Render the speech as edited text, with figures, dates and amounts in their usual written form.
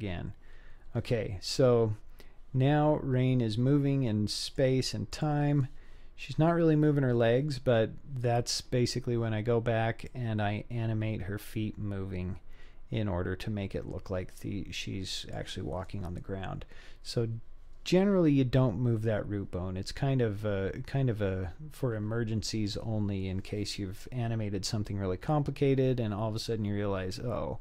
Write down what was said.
again. Okay, so now Rain is moving in space and time. She's not really moving her legs, but that's basically when I go back and I animate her feet moving in order to make it look like she's actually walking on the ground. So generally you don't move that root bone. It's kind of for emergencies only, in case you've animated something really complicated and all of a sudden you realize, oh,